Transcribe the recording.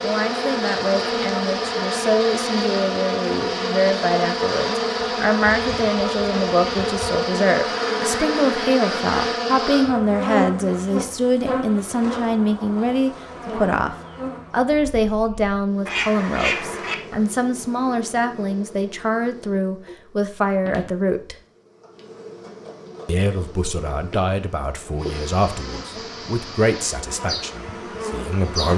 wisely met with and which were so singularly verified afterwards, are marked with their initials in the book, which is still preserved. A sprinkle of hail fell, hopping on their heads as they stood in the sunshine making ready to put off. Others they hauled down with column ropes, and some smaller saplings they charred through with fire at the root. The heir of Bussorah died about 4 years afterwards, with great satisfaction, seeing a branch